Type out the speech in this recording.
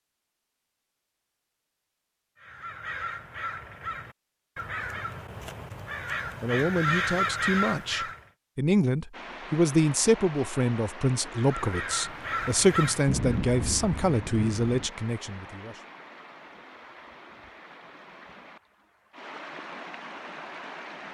And a woman who talks too much. In England, he was the inseparable friend of Prince Lobkowitz, a circumstance that gave some colour to his alleged connection with the Russians.